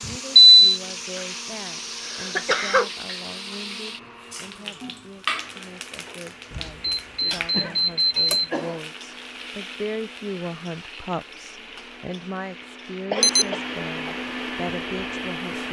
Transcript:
Previously was very sad, and the staff are long-winded and have the grit to make a good fight. Dog will hunt old wolves, but very few will hunt pups. And my experience has been that a bitch will hunt